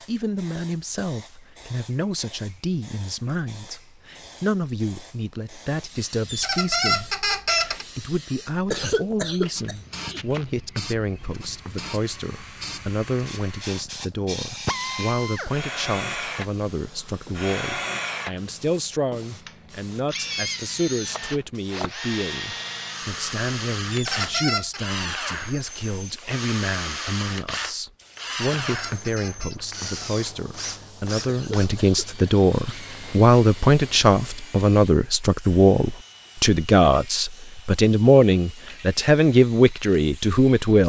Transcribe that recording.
Even the man himself can have no such idea in his mind. None of you need let that disturb his feasting. It would be out of all reason. One hit a bearing post of the cloister, another went against the door, while the pointed shaft of another struck the wall. "I am still strong, and not as the suitors twit me with being. He'll stand where he is and shoot us down till he has killed every man among us." One hit a bearing post of the cloister, another went against the door, while the pointed shaft of another struck the wall. "To the gods! But in the morning let heaven give victory to whom it will."